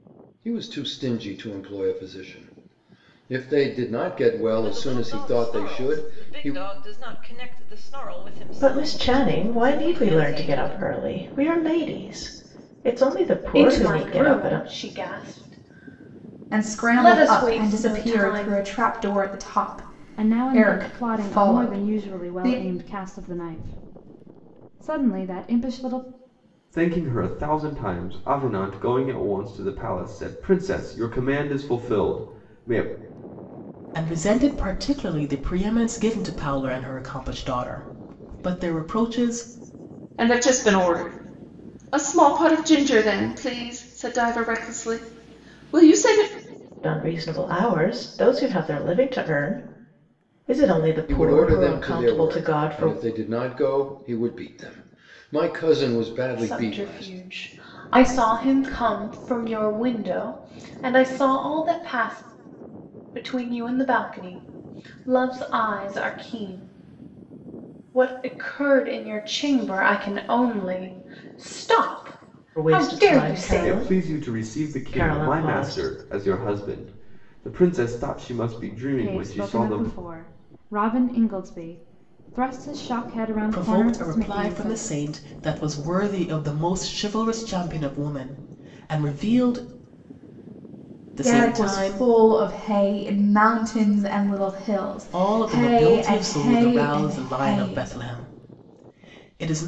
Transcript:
He was too stingy to employ a physician. If they did not get well as soon as he thought they should, the big dog does not connect the snarl with himself. But Miss Channing, why need we learn to get up early? We are ladies. It's only the poor who need get up. She gasped, and scrambled up and disappeared through a trap door at the top. And now Eric plotting a more than usually well-aimed cast of the knife. Suddenly, that impish little... Thanking her 1,000 times, Avenant, going at once to the palace, said, "Princess, your command is fulfilled. And resented particularly the preeminence given to Powler and her accomplished daughter. But their reproaches... And have just been ordered. A small pot of ginger, then, please," said Diva recklessly. "Will you save it?" "Unreasonable hours. Those who have their living to earn. Is it only the poor who are accountable to God for... And if they did not go, he would beat them. My cousin was badly beaten. Subterfuge. I saw him come from your window, and I saw all that passed between you and the balcony. Love's eyes are keen. What occurred in your chamber I can only... Stop! How dare you say it? It please you to receive the king, my master, as your husband. The princess thought she must be dreaming when she saw them. Before. Robin Ingoldsby thrust his shock head around the corner of the smithy. Provoked a reply from the saint that was worthy of the most chivalrous champion of woman, and revealed the same time was full of hay in mountains and little hills. All of the nobility of soul aroused the Lion of Bethlehem. It is